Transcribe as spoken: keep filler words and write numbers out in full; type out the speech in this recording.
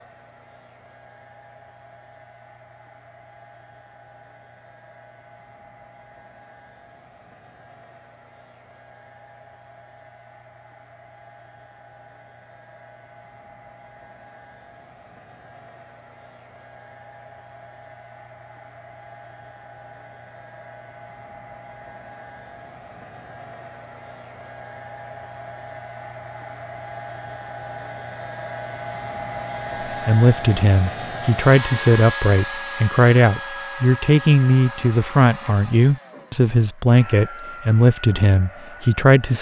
and lifted him. He tried to sit upright and cried out, "You're taking me to the front, aren't you?" Of his blanket and lifted him. He tried to